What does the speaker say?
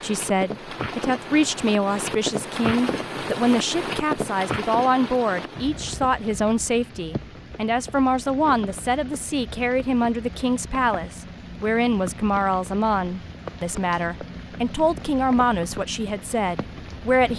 she said, "It hath reached me, O auspicious king, that when the ship capsized with all on board, each sought his own safety. And as for Marzawan, the set of the sea carried him under the king's palace, wherein was Kamar al-Zaman, this matter, and told King Armanus what she had said, whereat